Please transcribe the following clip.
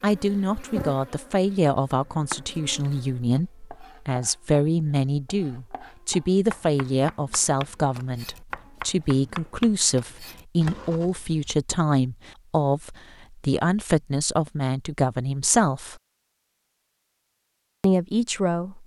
I do not regard the failure of our constitutional union, as very many do, to be the failure of self-government, to be conclusive in all future time of the unfitness of man to govern himself. Of each row,